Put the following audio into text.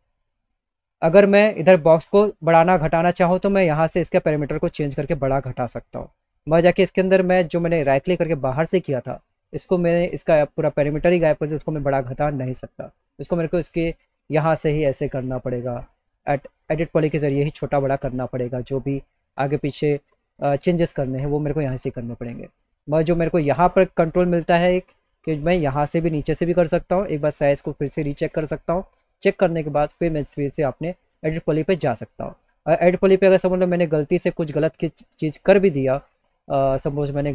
अगर मैं इधर बॉक्स को बढ़ाना घटाना चाहूँ तो मैं यहाँ से इसके पैरामीटर को चेंज करके बड़ा घटा सकता हूँ। मैं जाके इसके अंदर मैं जो मैंने राइट क्लिक करके बाहर से किया था इसको मैंने इसका पूरा पैरामीटर ही गायब कर दिया, उसको मैं बड़ा घटा नहीं सकता। इसको मेरे को इसके यहाँ से ही ऐसे करना पड़ेगा, एडिट पॉली के ज़रिए ही छोटा बड़ा करना पड़ेगा। जो भी आगे पीछे चेंजेस करने हैं वो मेरे को यहाँ से करने पड़ेंगे। मगर जो मेरे को यहाँ पर कंट्रोल मिलता है एक कि मैं यहाँ से भी नीचे से भी कर सकता हूँ। एक बार साइज़ को फिर से रीचेक कर सकता हूँ। चेक करने के बाद फिर मैं फिर से अपने एडिट पॉली पे जा सकता हूँ। और एडिट पॉली पे अगर समझ लो मैंने गलती से कुछ गलत चीज़ कर भी दिया, सपोज मैंने